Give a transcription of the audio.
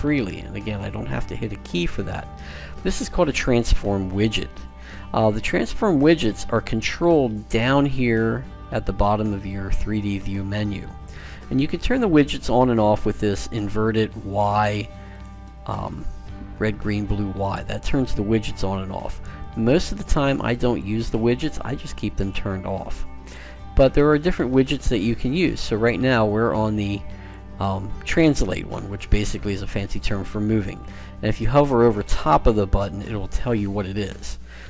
freely. And again, I don't have to hit a key for that. This is called a transform widget. The transform widgets are controlled down here at the bottom of your 3D view menu. And you can turn the widgets on and off with this inverted Y, red, green, blue, Y. That turns the widgets on and off. Most of the time I don't use the widgets, I just keep them turned off. But there are different widgets that you can use. So right now we're on the translate one, which basically is a fancy term for moving. And if you hover over top of the button, it will tell you what it is.